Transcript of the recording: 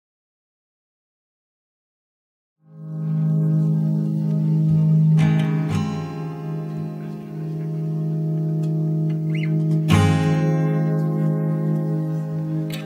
(no speech)